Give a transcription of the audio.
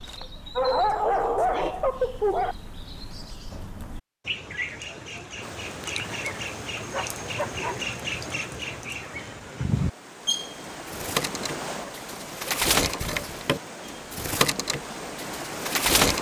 (no speech)